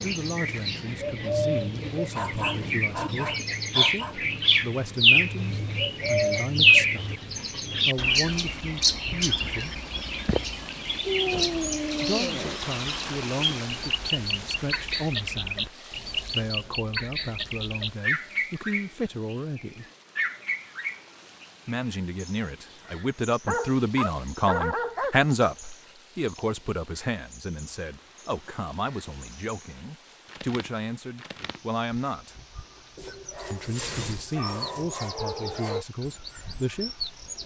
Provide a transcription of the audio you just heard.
Through the larger entrance could be seen, also partly through icicles, Brazil, the Western Mountains, and the lilac sky. A wonderfully beautiful sight. Dogs are tied to a long length of chain stretched on the sand. They are coiled up after a long day, looking fitter already. Managing to get near it, I whipped it up and threw the beat on him, calling, "Hands up!" He of course put up his hands, and then said, "Oh come, I was only joking." To which I answered, "Well, I am not." Entrance could be seen, also partly through icicles, the ship,